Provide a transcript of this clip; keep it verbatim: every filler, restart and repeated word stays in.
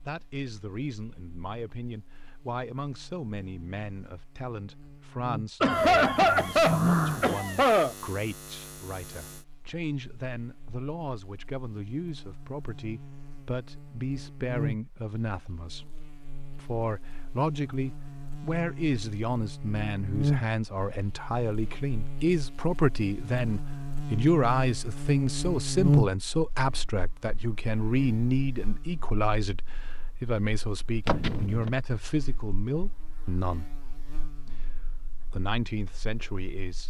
That is the reason, in my opinion, why among so many men of talent, France has not one great writer. Change, then, the laws which govern the use of property, but be sparing of anathemas. For, logically, where is the honest man whose hands are entirely clean? Is property, then, in your eyes, a thing so simple and so abstract that you can re-knead and equalize it, if I may so speak, in your metaphysical mill? None. The nineteenth century is